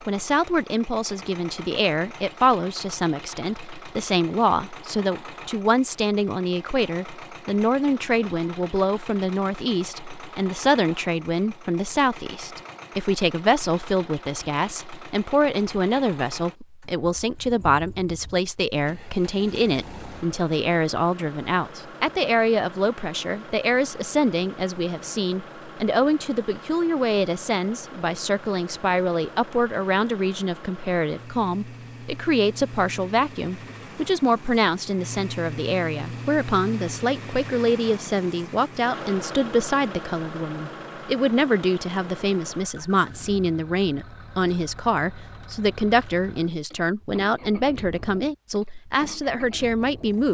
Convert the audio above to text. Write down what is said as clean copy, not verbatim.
When a southward impulse is given to the air, it follows, to some extent, the same law, so that to one standing on the equator, the northern trade wind will blow from the northeast and the southern trade wind from the southeast. If we take a vessel filled with this gas and pour it into another vessel, it will sink to the bottom and displace the air contained in it until the air is all driven out. At the area of low pressure, the air is ascending, as we have seen, and owing to the peculiar way it ascends, by circling spirally upward around a region of comparative calm, it creates a partial vacuum, which is more pronounced in the center of the area. Whereupon the slight Quaker lady of 70 walked out and stood beside the colored woman. It would never do to have the famous Mrs. Mott seen in the rain on his car, so the conductor, in his turn, went out and begged her to come in, so asked that her chair might be moved.